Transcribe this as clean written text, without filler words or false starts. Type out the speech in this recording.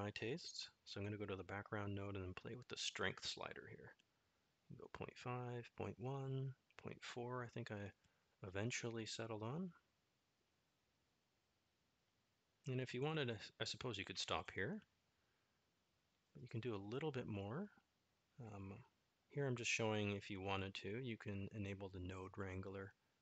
my taste. So I'm going to go to the background node and then play with the strength slider here. Go 0.5, 0.1, 0.4, I think I eventually settled on. And if you wanted to, I suppose you could stop here. But you can do a little bit more. Here I'm just showing if you wanted to, you can enable the node wrangler